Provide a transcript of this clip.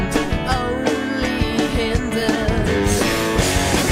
(no speech)